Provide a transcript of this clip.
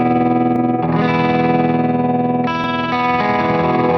(no speech)